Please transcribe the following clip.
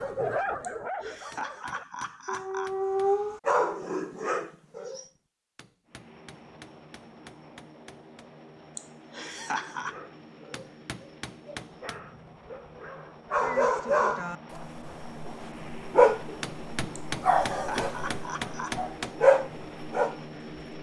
(no speech)